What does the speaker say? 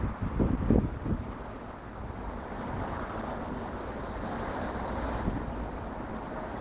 (no speech)